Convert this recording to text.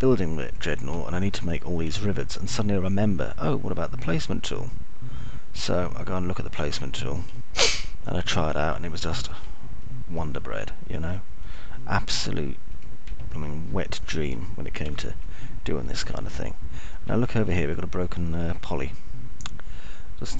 building the dreadnought and I need to make all these rivets, and suddenly I remember, oh, what about the placement tool? So I go and look at the placement tool and I try it out, and it was just wonder bread, you know, absolute, I mean, wet dream when it came to doing this kind of thing. Now look over here, we've got a broken pulley. Just